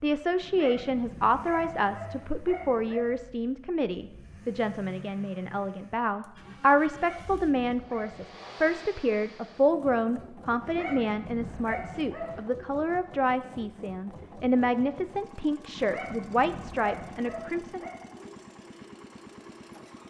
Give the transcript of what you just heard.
The association has authorized us to put before your esteemed committee," the gentleman again made an elegant bow, "our respectful demand for assistance." First appeared a full-grown, confident man in a smart suit of the color of dry sea sand, in a magnificent pink shirt with white stripes and a crimson